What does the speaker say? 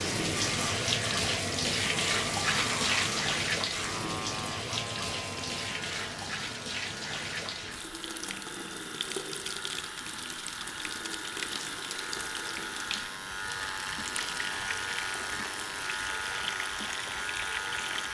(no speech)